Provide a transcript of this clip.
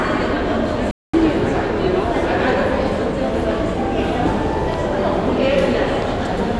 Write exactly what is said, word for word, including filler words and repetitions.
(no speech)